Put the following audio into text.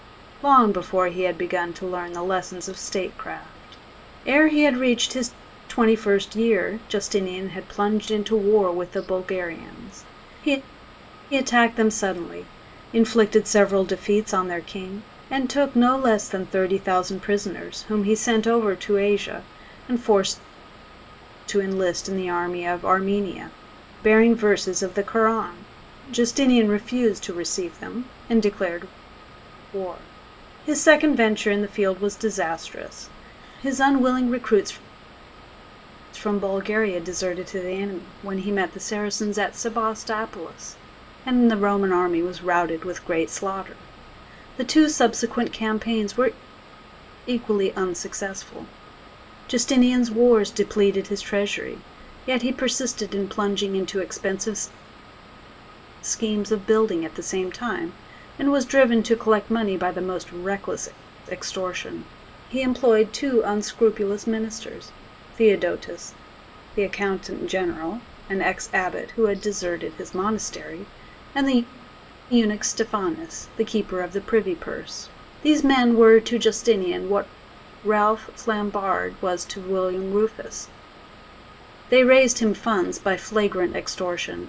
long before he had begun to learn the lessons of statecraft. Ere he had reached his 21st year, Justinian had plunged into war with the Bulgarians. He attacked them suddenly, inflicted several defeats on their king, and took no less than 30,000 prisoners, whom he sent over to Asia and forced to enlist in the army of Armenia, bearing verses of the Quran. Justinian refused to receive them and declared war. His second venture in the field was disastrous. His unwilling recruits from Bulgaria deserted to the enemy when he met the Saracens at Sebastopol, and the Roman army was routed with great slaughter. The two subsequent campaigns were equally unsuccessful. Justinian's wars depleted his treasury, yet he persisted in plunging into expensive schemes of building at the same time, and was driven to collect money by the most reckless extortion. He employed two unscrupulous ministers, Theodotus, the accountant general, an ex-abbot who had deserted his monastery, and the eunuch Stephanus, the keeper of the privy purse. These men were to Justinian what Ralph Flambard was to William Rufus. They raised him funds by flagrant extortion,